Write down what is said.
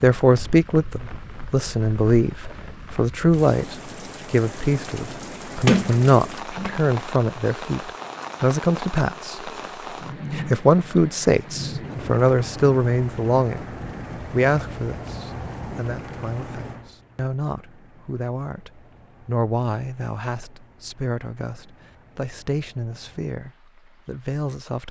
Therefore speak with them, listen and believe, for the true light giveth peace to them, permits them not to turn from it their feet. And as it comes to pass, if one food sates, and for another still remains the longing, we ask for this, and that divine with thanks. I know not who thou art, nor why thou hast, spirit august, thy station in the sphere that veils itself